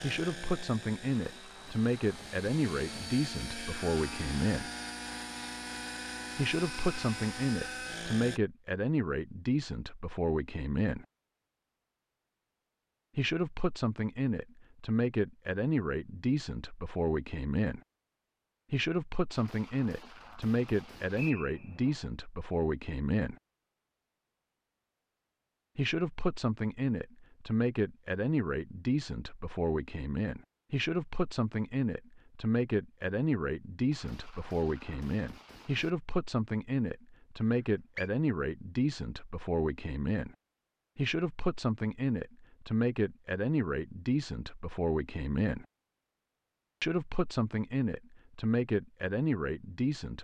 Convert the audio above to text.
He should have put something in it to make it, at any rate, decent before we came in. He should have put something in it to make it, at any rate, decent before we came in. He should have put something in it to make it, at any rate, decent before we came in. He should have put something in it to make it, at any rate, decent before we came in. He should have put something in it to make it, at any rate, decent before we came in. He should have put something in it to make it, at any rate, decent before we came in. He should have put something in it to make it, at any rate, decent before we came in. He should have put something in it to make it, at any rate, decent before we came in. Should have put something in it to make it, at any rate, decent